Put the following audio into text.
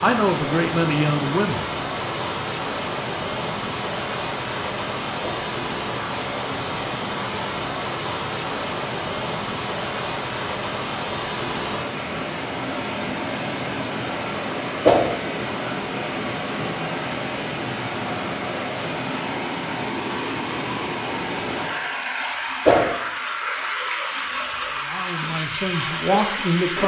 I know of a great many young women. My sons walk in the car.